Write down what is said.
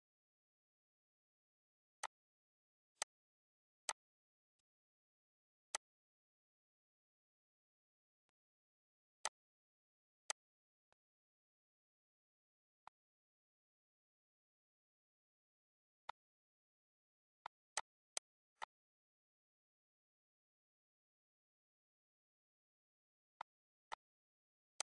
(no speech)